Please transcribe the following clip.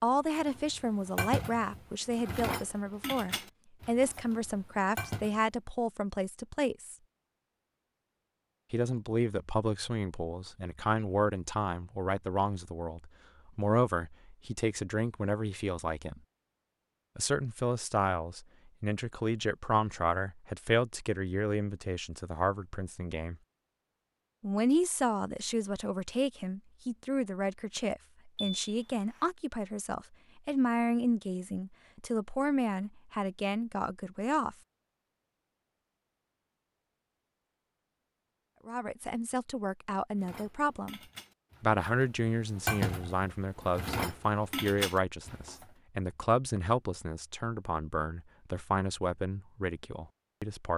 All they had to fish from was a light raft, which they had built the summer before. In this cumbersome craft, they had to pull from place to place. He doesn't believe that public swimming pools and a kind word in time will right the wrongs of the world. Moreover, he takes a drink whenever he feels like it. A certain Phyllis Styles, an intercollegiate prom trotter, had failed to get her yearly invitation to the Harvard-Princeton game. When he saw that she was about to overtake him, he threw the red kerchief, and she again occupied herself, admiring and gazing, till the poor man had again got a good way off. Robert set himself to work out another problem. About 100 juniors and seniors resigned from their clubs in the final fury of righteousness, and the clubs in helplessness turned upon Byrne, their finest weapon, ridicule.